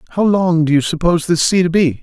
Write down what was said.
How long do you suppose this sea to be?